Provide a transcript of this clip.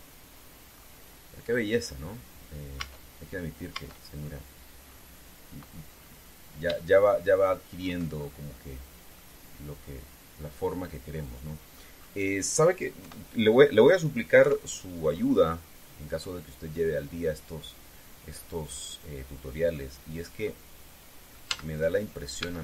Qué belleza, ¿no? Hay que admitir que se mira, ya va adquiriendo como que la forma que queremos, ¿no? Sabe que le voy a suplicar su ayuda en caso de que usted lleve al día estos tutoriales, y es que me da la impresión